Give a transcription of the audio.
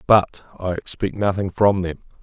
but I expect nothing from them.